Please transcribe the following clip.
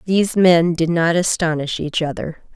These men did not astonish each other.